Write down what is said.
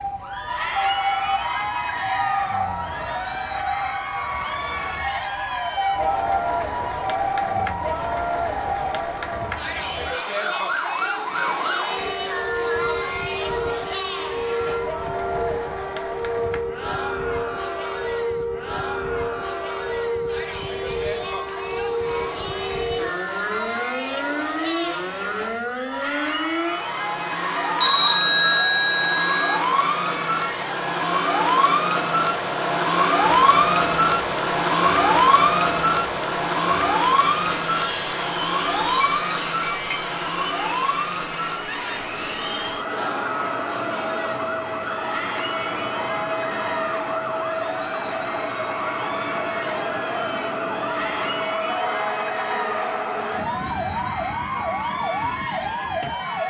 (no speech)